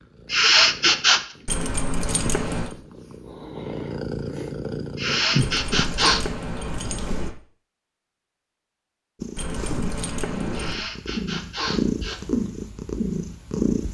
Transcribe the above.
(no speech)